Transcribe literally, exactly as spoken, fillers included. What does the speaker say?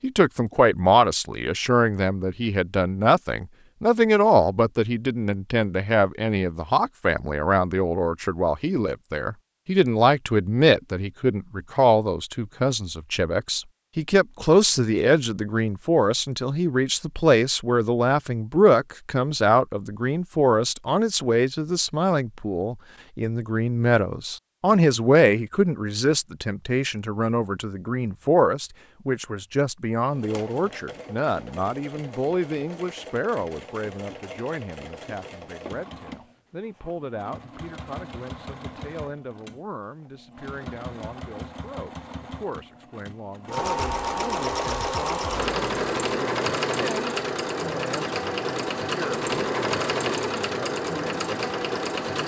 He took them quite modestly, assuring them that he had done nothing, nothing at all, but that he didn't intend to have any of the Hawk family around the Old Orchard while he lived there. He didn't like to admit that he couldn't recall those two cousins of Chebec's. He kept close to the edge of the Green Forest until he reached the place where the Laughing Brook comes out of the Green Forest on its way to the Smiling Pool in the Green Meadows. On his way, he couldn't resist the temptation to run over to the Green Forest, which was just beyond the Old Orchard. None, not even Bully the English Sparrow, was brave enough to join him in attacking Big Redtail. Then he pulled it out, and Peter caught a glimpse of the tail end of a worm disappearing down Longbill's throat. "Of course," exclaimed Longbill, "there's only ten sausages."